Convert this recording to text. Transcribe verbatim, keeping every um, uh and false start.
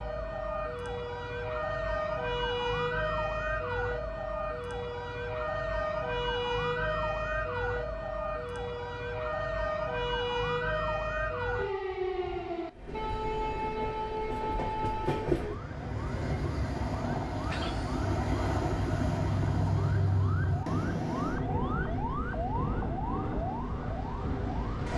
(no speech)